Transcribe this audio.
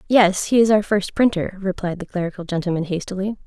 "Yes, he is our first printer," replied the clerical gentleman hastily.